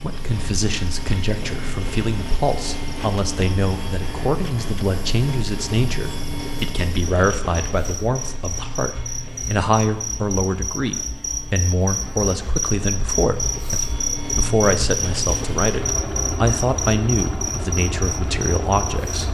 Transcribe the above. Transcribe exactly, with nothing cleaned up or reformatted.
What can physicians conjecture from feeling the pulse, unless they know that according as the blood changes its nature, it can be rarefied by the warmth of the heart in a higher or lower degree, and more or less quickly than before? Before I set myself to write it, I thought I knew of the nature of material objects,